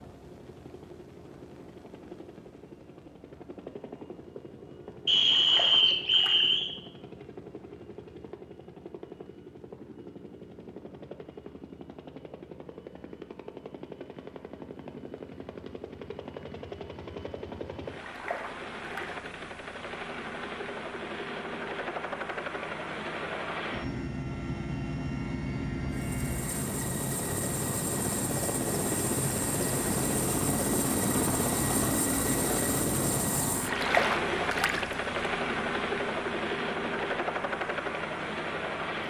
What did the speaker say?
(no speech)